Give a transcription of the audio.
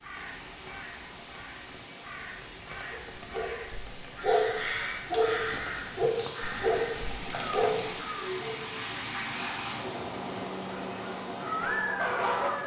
(no speech)